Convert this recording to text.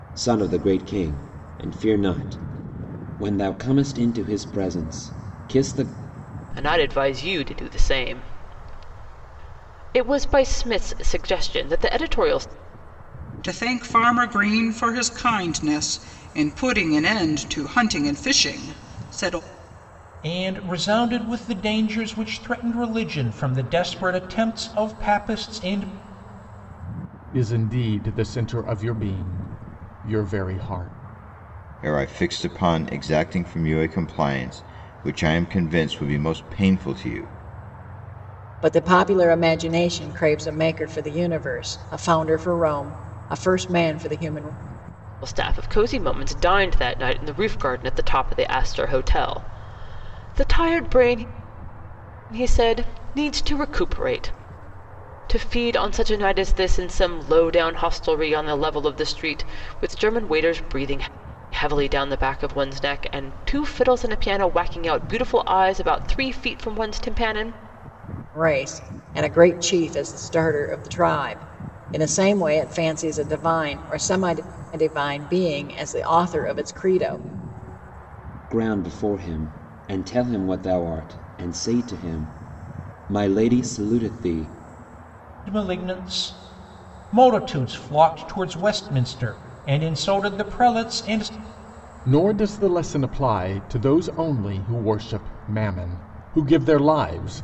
son of the great king, and fear not. When thou comest into his presence, kiss the... And I'd advise you to do the same. It was by Smith's suggestion that the editorial... To thank Farmer Green for his kindness in putting an end to hunting and fishing, said... And resounded with the dangers which threatened religion from the desperate attempts of papists and... Is indeed the center of your being, your very heart. Ere I fixed upon exacting from you a compliance which I am convinced would be most painful to you. But the popular imagination craves a maker for the universe, a founder for Rome, a first man for the human... The staff of Cozy Moments dined that night in the roof garden at the top of the Astor Hotel. The tired brain, he said, needs to recuperate. To feed on such a night as this in some low-down hostelry on the level of the street, with German waiters breathing heavily down the back of one's neck, and 2 fiddles and a piano whacking out beautiful eyes about 3 feet from one's tympanum. Race, and a great chief as the starter of the tribe. In the same way it fancies a divine or semi-divine being as the author of its credo. Ground before him, and tell him what thou art, and say to him, My lady saluteth thee. Malignants. Multitudes flocked towards Westminster, and in so did the prelates and... Nor does the lesson apply to those only who worship Mammon, who give their lives